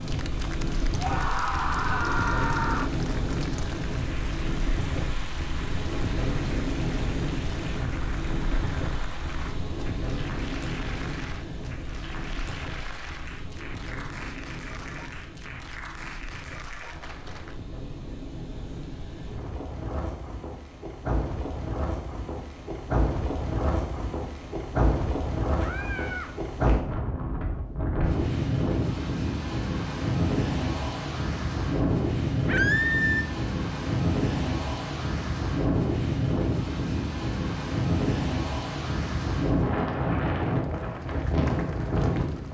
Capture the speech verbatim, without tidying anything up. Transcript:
(no speech)